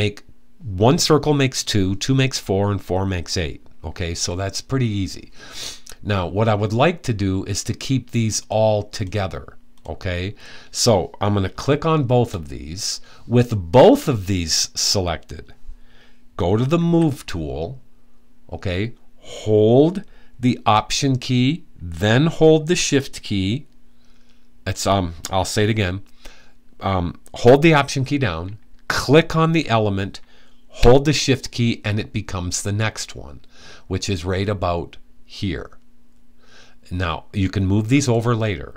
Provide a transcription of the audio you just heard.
one circle makes 2, 2 makes 4, and 4 makes 8. Okay, so that's pretty easy. Now, what I would like to do is to keep these all together. Okay, so I'm going to click on both of these. With both of these selected, go to the Move tool. Okay, hold the Option key, then hold the Shift key. It's I'll say it again. Hold the Option key down, click on the element, hold the Shift key, and it becomes the next one, which is right about here. Now, you can move these over later.